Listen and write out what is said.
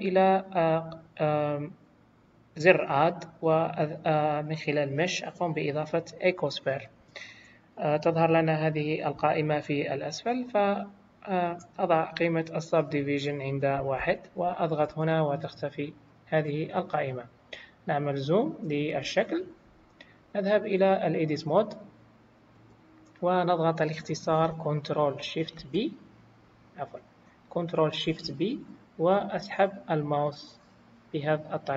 إلى زر Add، ومن خلال مش أقوم بإضافة إيكوسفير. تظهر لنا هذه القائمة في الأسفل، فأضع قيمة السب ديفيجن عند 1 وأضغط هنا وتختفي هذه القائمة. نعمل زوم للشكل، نذهب إلى الإيديت مود ونضغط الاختصار Ctrl Shift B وأسحب الماوس بهذه الطريقة.